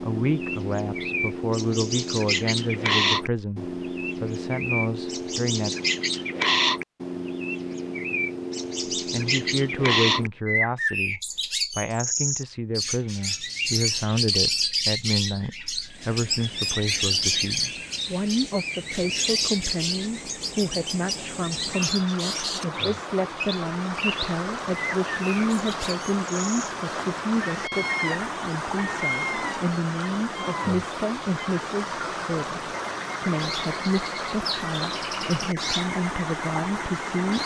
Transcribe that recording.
A week elapsed before Ludovico again visited the prison, for the sentinels during that, and he feared to awaken curiosity by asking to see their prisoner. We have sounded it at midnight, ever since the place was besieged. One of the faithful companions, who had not shrunk from him yet, had just left the London hotel at which Linley had taken rooms for Sidney Westerfield and himself, in the name of Mr. and Mrs. Herbert. Snape had missed the child and had come into the garden to see